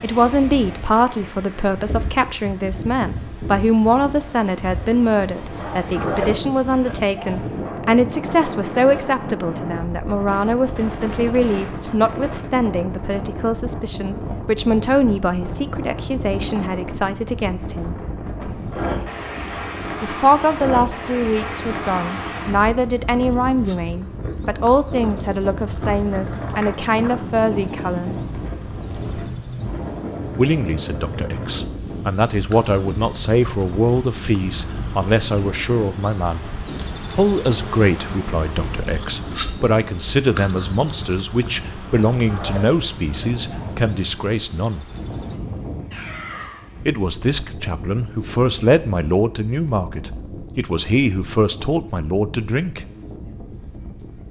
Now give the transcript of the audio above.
It was indeed partly for the purpose of capturing this man, by whom one of the Senate had been murdered, that the expedition was undertaken, and its success was so acceptable to them that Morano was instantly released, notwithstanding the political suspicions which Montoni by his secret accusation had excited against him. The fog of the last 3 weeks was gone, neither did any rime remain, but all things had a look of sameness, and a kind of furzy colour. "Willingly," said Dr. X, "and that is what I would not say for a world of fees, unless I were sure of my man." "All as great," replied Dr. X, "but I consider them as monsters which, belonging to no species, can disgrace none." "It was this chaplain who first led my lord to Newmarket. It was he who first taught my lord to drink."